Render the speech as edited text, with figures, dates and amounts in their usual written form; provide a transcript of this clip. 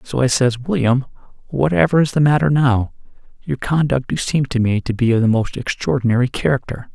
So I says, "William, whatever is the matter now? Your conduct do seem to me to be of the most extraordinary character."